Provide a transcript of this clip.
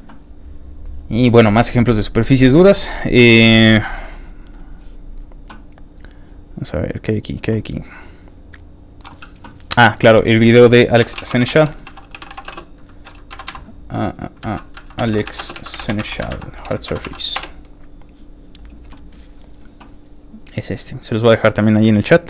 Y bueno, más ejemplos de superficies duras. Vamos a ver, ¿qué hay aquí? ¿Qué hay aquí? Ah, claro, el video de Alex Seneschal. Alex Seneschal, Hard Surface. Es este. Se los voy a dejar también ahí en el chat.